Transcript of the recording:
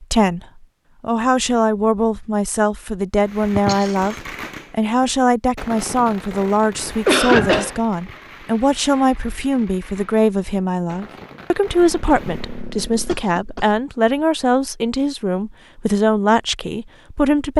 10. Oh, how shall I warble myself for the dead one there I love? And how shall I deck my song for the large sweet soul that is gone? And what shall my perfume be for the grave of him I love? Took him to his apartment, dismissed the cab, and, letting ourselves into his room with his own latchkey, put him to bed.